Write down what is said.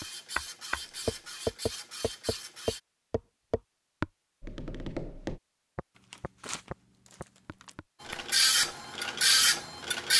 (no speech)